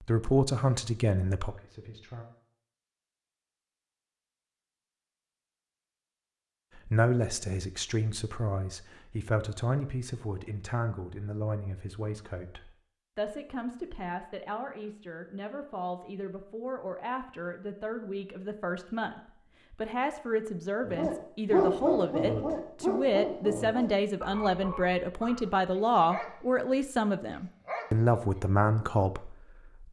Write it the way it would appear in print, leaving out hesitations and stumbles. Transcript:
The reporter hunted again in the pockets of his trousers. No less to his extreme surprise, he felt a tiny piece of wood entangled in the lining of his waistcoat. Thus it comes to pass that our Easter never falls either before or after the 3rd week of the 1st month, but has for its observance either the whole of it, to wit, the 7 days of unleavened bread appointed by the law, or at least some of them. In love with the man Cobb,